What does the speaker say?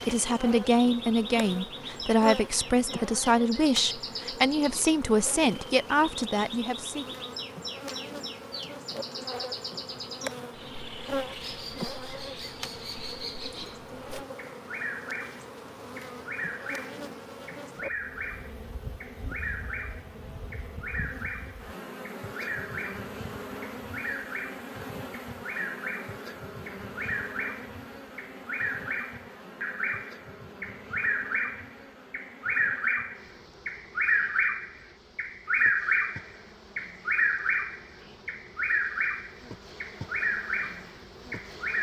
It has happened again and again that I have expressed a decided wish, and you have seemed to assent, yet after that you have seek.